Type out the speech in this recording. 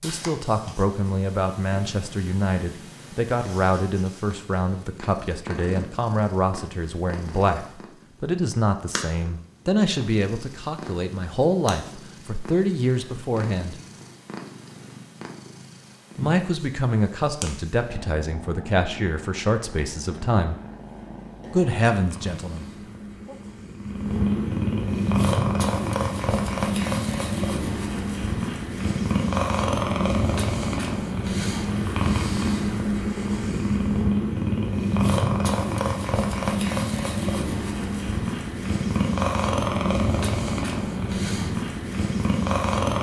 We still talk brokenly about Manchester United. They got routed in the first round of the Cup yesterday, and Comrade Rossiter is wearing black. But it is not the same. Then I should be able to calculate my whole life for 30 years beforehand. Mike was becoming accustomed to deputizing for the cashier for short spaces of time. Good heavens, gentlemen.